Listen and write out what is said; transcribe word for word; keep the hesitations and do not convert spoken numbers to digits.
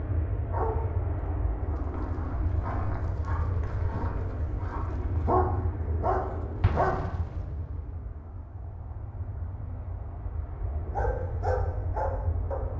(no speech)